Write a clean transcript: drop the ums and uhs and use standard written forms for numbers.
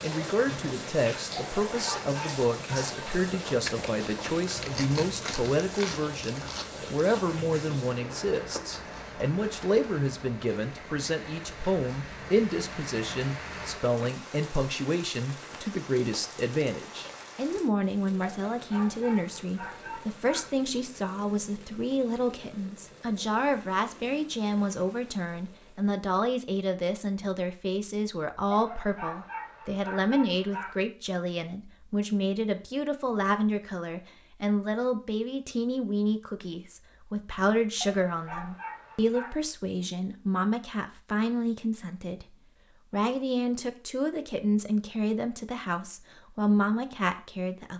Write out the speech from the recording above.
In regard to the text, the purpose of the book has appeared to justify the choice of the most poetical version wherever more than one exists, and much labor has been given to present each poem in disposition, spelling, and punctuation to the greatest advantage. In the morning when Marcella came to the nursery, the first thing she saw was the 3 little kittens. A jar of raspberry jam was overturned, and the dollies ate of this until their faces were all purple. They had lemonade with grape jelly in it, which made it a beautiful lavender color, and little baby teeny-weeny cookies with powdered sugar on them. With a deal of persuasion, Mamma Cat finally consented. Raggedy Ann took 2 of the kittens and carried them to the house, while Mamma Cat carried the other.